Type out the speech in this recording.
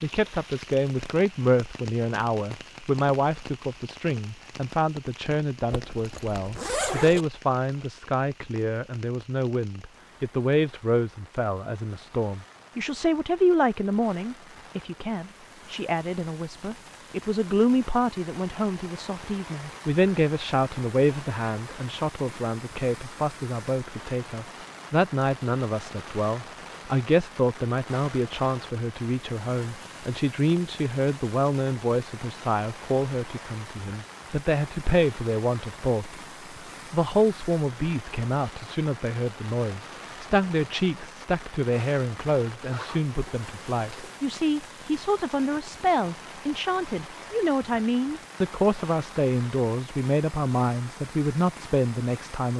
We kept up this game with great mirth for near an hour, when my wife took off the string, and found that the churn had done its work well. The day was fine, the sky clear, and there was no wind, yet the waves rose and fell as in a storm. "You shall say whatever you like in the morning, if you can," she added in a whisper. It was a gloomy party that went home through the soft evening. We then gave a shout and a wave of the hand, and shot off round the cape as fast as our boat could take us. That night none of us slept well. Our guest thought there might now be a chance for her to reach her home, and she dreamed she heard the well-known voice of her sire call her to come to him, but they had to pay for their want of thought. The whole swarm of bees came out as soon as they heard the noise, stung their cheeks, stuck to their hair and clothes, and soon put them to flight. "You see, he's sort of under a spell, enchanted, you know what I mean." In the course of our stay indoors, we made up our minds that we would not spend the next time